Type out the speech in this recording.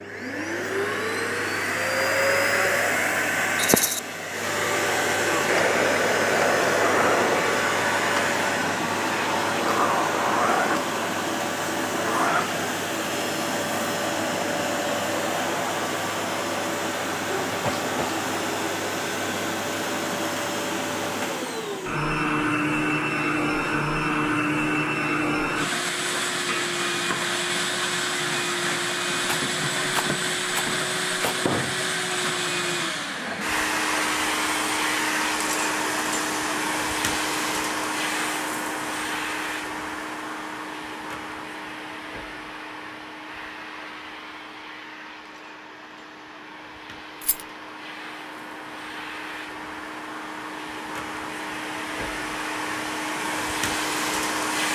(no speech)